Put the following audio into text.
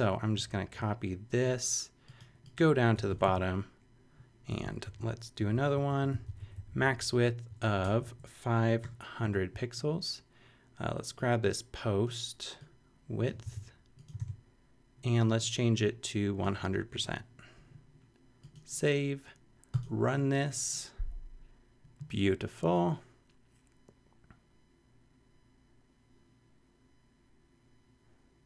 So I'm just going to copy this, go down to the bottom, and let's do another one. Max width of 500 pixels. Let's grab this post width and let's change it to 100%. Save, run this. Beautiful.